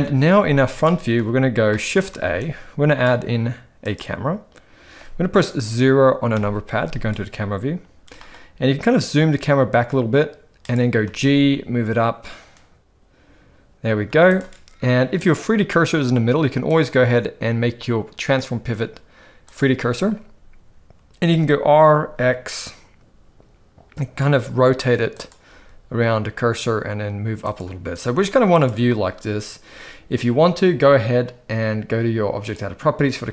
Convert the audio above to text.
And now in our front view, we're going to go Shift A. We're going to add in a camera. I'm going to press 0 on our number pad to go into the camera view. And you can kind of zoom the camera back a little bit and then go G, move it up. There we go. And if your 3D cursor is in the middle, you can always go ahead and make your transform pivot 3D cursor. And you can go R, X, and kind of rotate it around the cursor and then move up a little bit. So we just kind of want a view like this. If you want to, go ahead and go to your object data properties for the